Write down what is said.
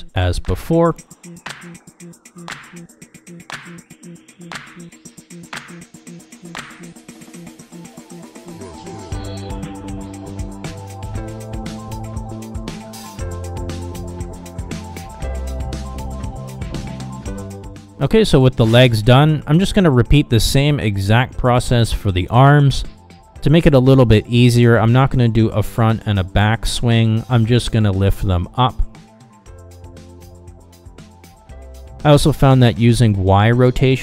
as before. Okay, so with the legs done, I'm just going to repeat the same exact process for the arms. To make it a little bit easier, I'm not going to do a front and a back swing. I'm just going to lift them up. I also found that using Y rotation